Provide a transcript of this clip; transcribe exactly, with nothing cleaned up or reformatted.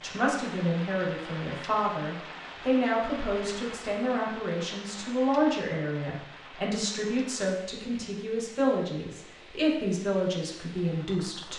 which must have been inherited from their father, they now propose to extend their operations to a larger area and distribute soap to contiguous villages, if these villages could be induced